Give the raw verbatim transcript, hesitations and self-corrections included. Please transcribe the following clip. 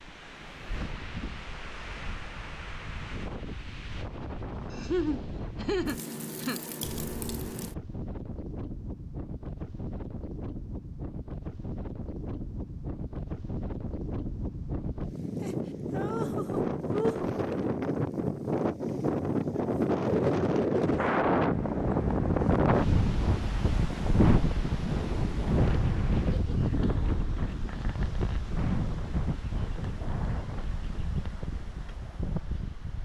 (no speech)